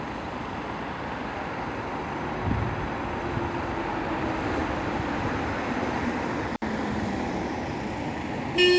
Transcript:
(no speech)